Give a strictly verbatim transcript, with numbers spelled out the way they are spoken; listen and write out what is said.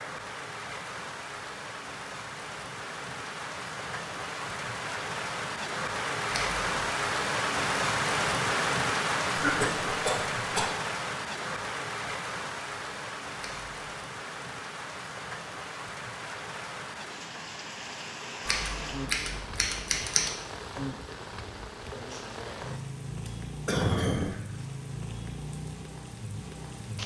(no speech)